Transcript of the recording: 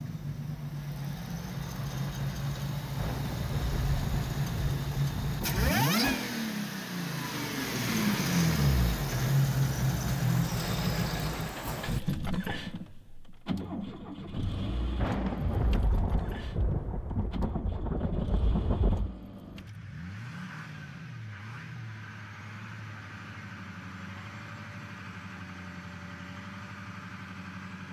(no speech)